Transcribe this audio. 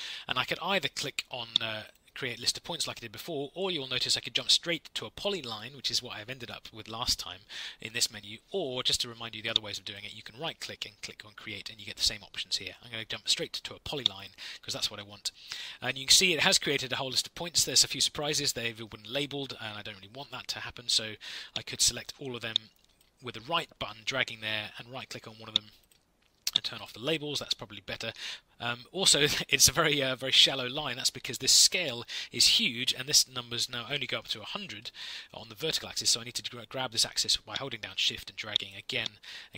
And I could either click on create list of points like I did before, or you'll notice I could jump straight to a polyline, which is what I've ended up with last time in this menu, or just to remind you the other ways of doing it, you can right click and click on create and you get the same options here. I'm going to jump straight to a polyline because that's what I want. And you can see it has created a whole list of points. There's a few surprises. They've been labelled and I don't really want that to happen, so I could select all of them with the right button dragging there and right click on one of them and turn off the labels. That's probably better. Also, it's a very shallow line. That's because this scale is huge, and this numbers now only go up to 100 on the vertical axis. So I need to grab this axis by holding down Shift and dragging again